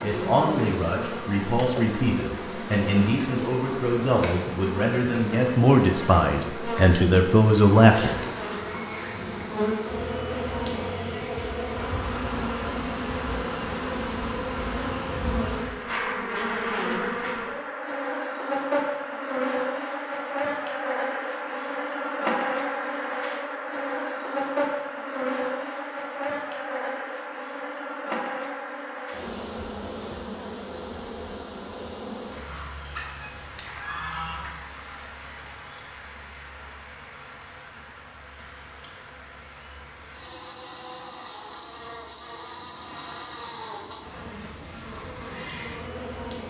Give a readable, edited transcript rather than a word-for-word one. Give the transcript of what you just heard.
If on they rush, repulse repeated, and indecent overthrow doubled, would render them yet more despised, and to their foes a laughter.